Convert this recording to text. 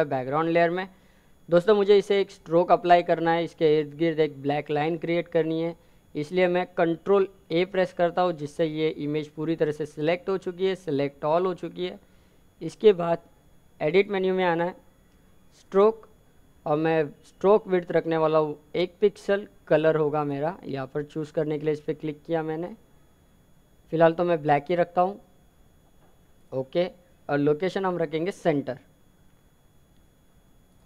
Background layer में। दोस्तों मुझे इसे एक स्ट्रोक अप्लाई करना है, इसके इर्द गिर्द एक ब्लैक लाइन क्रिएट करनी है, इसलिए मैं Ctrl A प्रेस करता हूँ, जिससे ये इमेज पूरी तरह से सिलेक्ट हो चुकी है, सिलेक्ट ऑल हो चुकी है। इसके बाद एडिट मेन्यू में आना है, स्ट्रोक, और मैं स्ट्रोक विड्थ रखने वाला हूँ 1 पिक्सल, कलर होगा मेरा यहाँ पर चूज़ करने के लिए इस पर क्लिक किया मैंने। फ़िलहाल तो मैं ब्लैक ही रखता हूँ, ओके। और लोकेशन हम रखेंगे सेंटर।